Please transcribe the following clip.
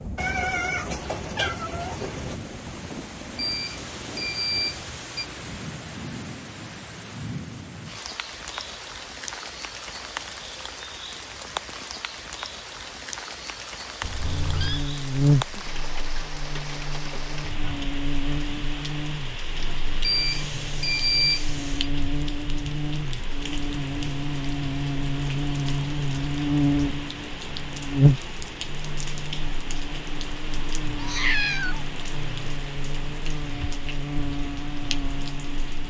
(no speech)